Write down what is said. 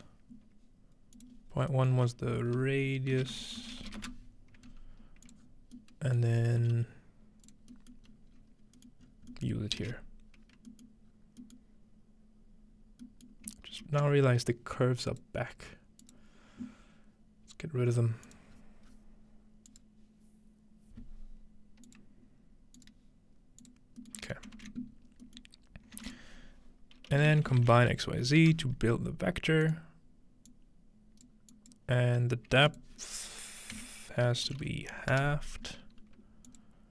0.1 was the radius. And then use it here. Just now realize the curves are back. Let's get rid of them. Okay. And then combine XYZ to build the vector. And the depth has to be halved.